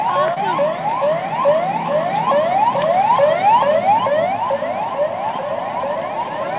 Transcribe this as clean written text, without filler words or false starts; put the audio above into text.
(no speech)